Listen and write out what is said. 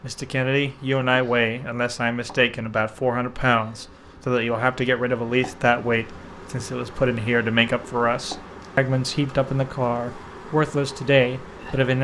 Mr. Kennedy, you and I weigh, unless I am mistaken, about 400 pounds, so that you'll have to get rid of at least that weight, since it was put in here to make up for us. Fragments heaped up in the car, worthless today, but